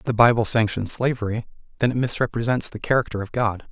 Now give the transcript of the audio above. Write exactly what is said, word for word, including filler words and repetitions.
the Bible sanctions slavery, then it misrepresents the character of God.